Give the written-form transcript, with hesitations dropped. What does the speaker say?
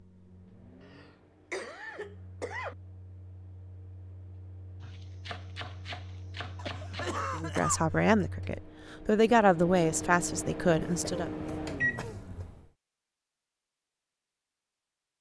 The grasshopper and the cricket, though they got out of the way as fast as they could and stood up.